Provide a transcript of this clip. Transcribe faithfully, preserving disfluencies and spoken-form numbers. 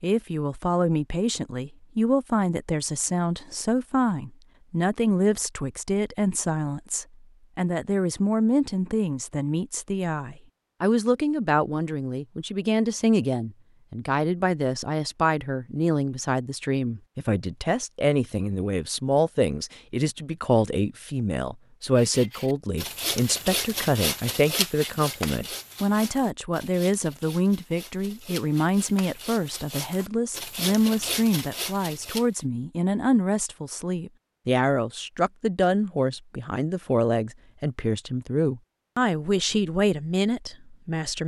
If you will follow me patiently, you will find that there's a sound so fine, nothing lives twixt it and silence, and that there is more mint in things than meets the eye. I was looking about wonderingly when she began to sing again, and guided by this, I espied her kneeling beside the stream. If I detest anything in the way of small things, it is to be called a female. So I said coldly, "Inspector Cutting, I thank you for the compliment." When I touch what there is of the winged victory, it reminds me at first of a headless, limbless dream that flies towards me in an unrestful sleep. The arrow struck the dun horse behind the forelegs and pierced him through. "I wish he'd wait a minute, Master